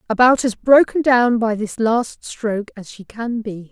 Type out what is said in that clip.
about as broken down by this last stroke as she can be.